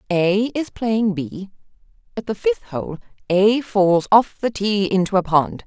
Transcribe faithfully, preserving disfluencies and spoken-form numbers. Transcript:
A is playing B. At the fifth hole, A falls off the tee into a pond.